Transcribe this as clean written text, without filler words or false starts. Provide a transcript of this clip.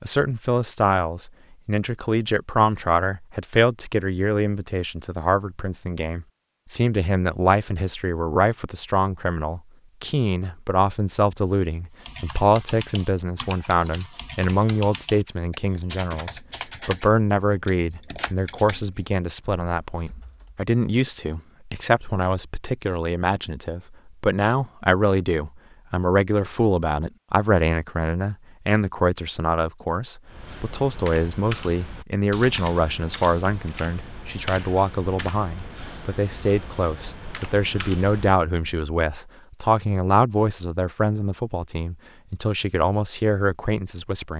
A certain Phyllis Styles, an intercollegiate prom trotter, had failed to get her yearly invitation to the Harvard-Princeton game. It seemed to him that life and history were rife with a strong criminal, keen but often self-deluding, and politics and business one found him, and among the old statesmen and kings and generals. But Byrne never agreed, and their courses began to split on that point. I didn't used to, except when I was particularly imaginative, but now I really do. I'm a regular fool about it. I've read Anna Karenina, and the Kreutzer Sonata, of course, but Tolstoy is mostly in the original Russian as far as I'm concerned. She tried to walk a little behind, but they stayed close, but there should be no doubt whom she was with, talking in loud voices of their friends on the football team, until she could almost hear her acquaintances whispering.